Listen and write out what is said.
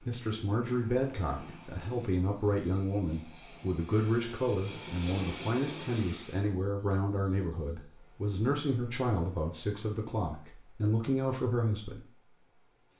Mistress Marjorie Badcock, a healthy and upright young woman, with a good rich color and one of the finest hendiest anywhere round our neighborhood, was nursing her child about 6 of the clock, and looking out for her husband.